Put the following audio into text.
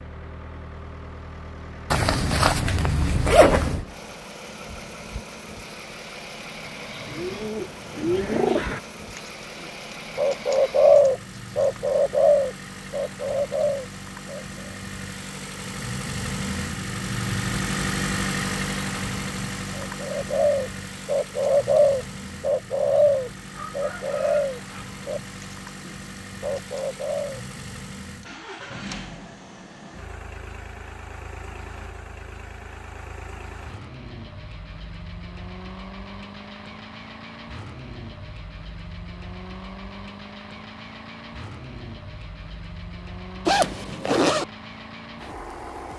(no speech)